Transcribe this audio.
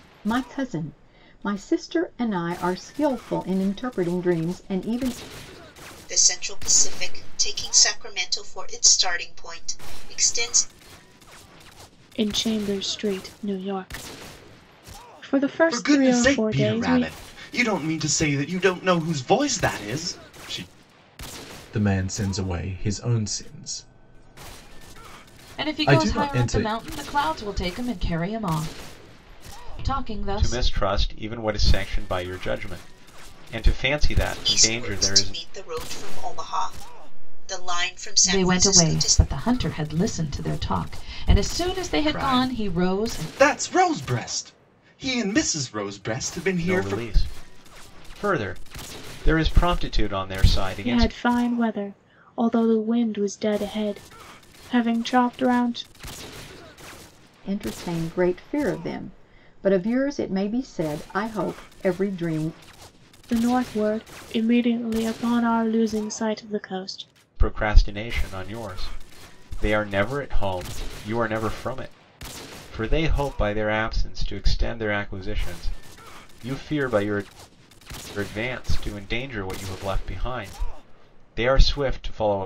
My cousin. My sister and I are skillful in interpreting dreams and even the Central Pacific, taking Sacramento for its starting point, extends in Chambers Street, New York. For the first 3 or 4 days, Rabbit, you don't mean to say that you don't know whose voice that is? The man sends away his own sins. And if he goes higher up the mountain, the clouds will take him and carry him off. Talking thus, to mistrust even what is sanctioned by your judgment, and to fancy that in danger there is. To meet the road from Omaha. The line from San They went away, but the hunter had listened to their talk, and as soon as they had gone, he rose. And that's Rosebreast. He and Mrs. Rosebreast have been here for release. Further, there is promptitude on their side against. He had fine weather, although the wind was dead ahead, having chopped around. Entertain great fear of them. But of yours it may be said, I hope, every dream. The northward, immediately upon our losing sight of the coast. Procrastination on yours. They are never at home, you are never from it. For they hope by their absence to extend their acquisitions. You fear by your advance to endanger what you have left behind. They are swift to follow